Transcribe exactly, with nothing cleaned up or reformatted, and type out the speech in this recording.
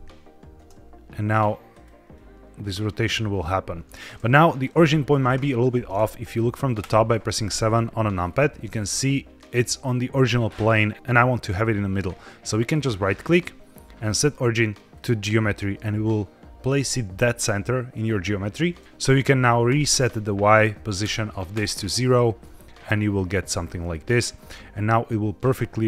And now this rotation will happen. But now the origin point might be a little bit off. If you look from the top by pressing seven on a numpad, you can see it's on the original plane and I want to have it in the middle. So we can just right click and set origin to geometry, and it will place it dead center in your geometry. So you can now reset the Y position of this to zero and you will get something like this. And now it will perfectly